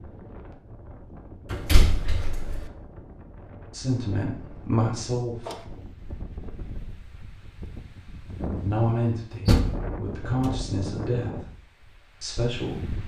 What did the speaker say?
Sentiment might solve. Non-entity with the consciousness of death. Special